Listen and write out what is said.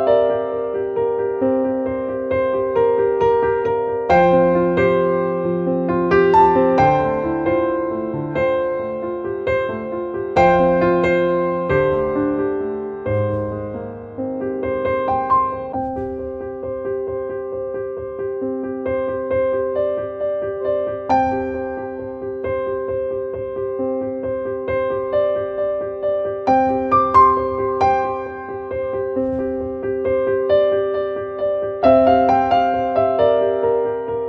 (no speech)